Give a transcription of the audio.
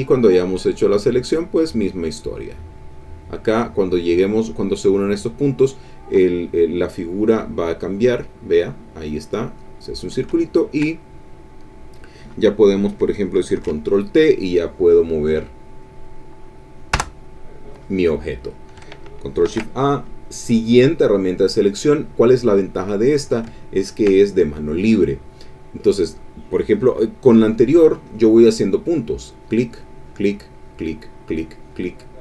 Y cuando hayamos hecho la selección, pues misma historia. Acá cuando se unan estos puntos, la figura va a cambiar. Vea, ahí está, se hace un circulito y ya podemos, por ejemplo, decir control T y ya puedo mover mi objeto. Control Shift A. Siguiente herramienta de selección. ¿Cuál es la ventaja de esta? Es que es de mano libre. Entonces, por ejemplo, con la anterior yo voy haciendo puntos. Clic, clic, clic, clic, clic,